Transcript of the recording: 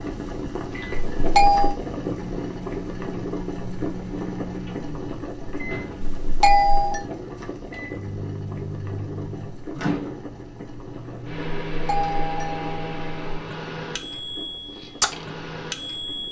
(no speech)